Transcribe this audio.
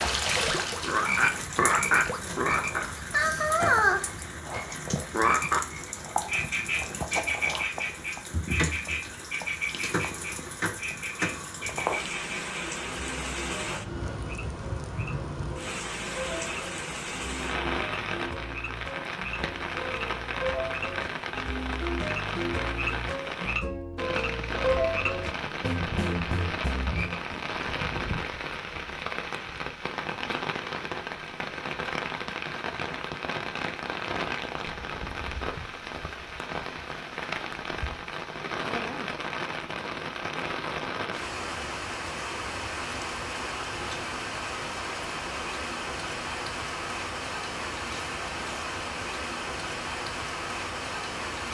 (no speech)